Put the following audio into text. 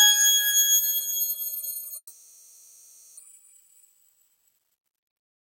(no speech)